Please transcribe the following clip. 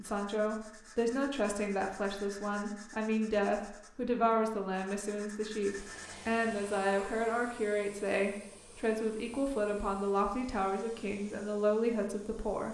Sancho. There's no trusting that fleshless one, I mean death, who devours the lamb as soon as the sheep. And, as I have heard our curate say, treads with equal foot upon the lofty towers of kings and the lowly huts of the poor.